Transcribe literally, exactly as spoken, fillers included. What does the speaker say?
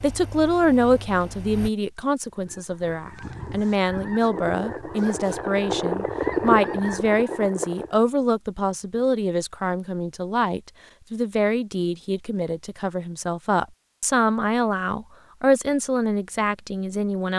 They took little or no account of the immediate consequences of their act, and a man like Milburgh, in his desperation, might, in his very frenzy, overlook the possibility of his crime coming to light through the very deed he had committed to cover himself up. Some, I allow, are as insolent and exacting as anyone